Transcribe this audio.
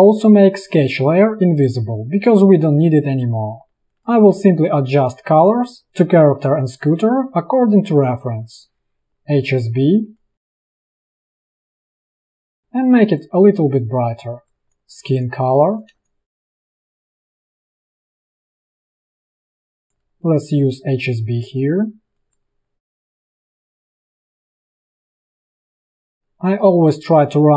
Also make sketch layer invisible, because we don't need it anymore. I will simply adjust colors to character and scooter according to reference. HSB. And make it a little bit brighter. Skin color. Let's use HSB here. I always try to run